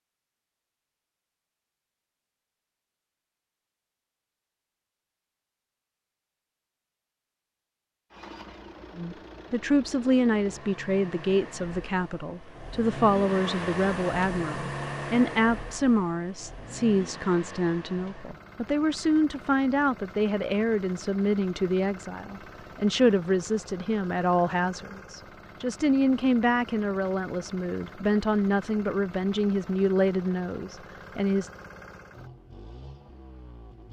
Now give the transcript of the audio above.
The troops of Leonidas betrayed the gates of the capital to the followers of the rebel admiral, and Apsimarus seized Constantinople. But they were soon to find out that they had erred in submitting to the exile, and should have resisted him at all hazards. Justinian came back in a relentless mood, bent on nothing but revenging his mutilated nose, and his